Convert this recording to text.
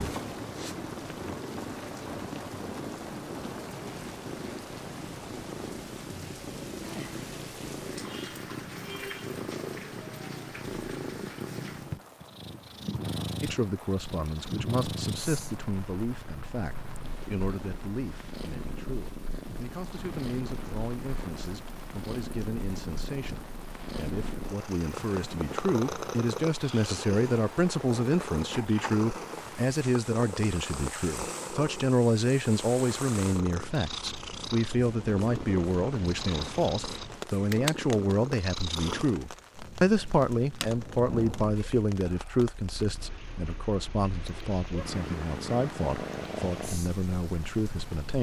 Of the correspondence which must subsist between belief and fact, in order that belief may be true, may constitute the means of drawing inferences from what is given in sensation. And if what we infer is to be true, it is just as necessary that our principles of inference should be true as it is that our data should be true. Such generalizations always remain mere facts. We feel that there might be a world in which they were false, though in the actual world they happen to be true. By this partly, and partly by the feeling that if truth consists in a correspondence of thought with something outside thought, thought can never know when truth has been attained.